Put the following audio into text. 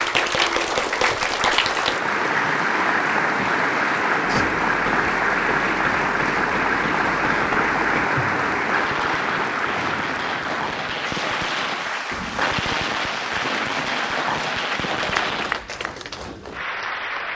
(no speech)